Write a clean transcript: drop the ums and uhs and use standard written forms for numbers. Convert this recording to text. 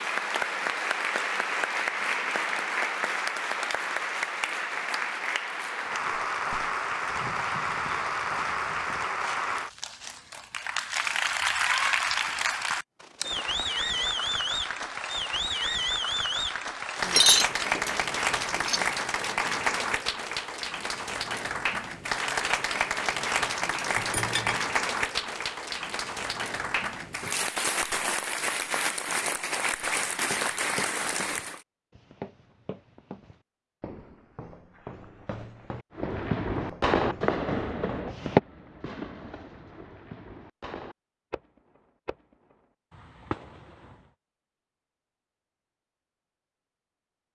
(no speech)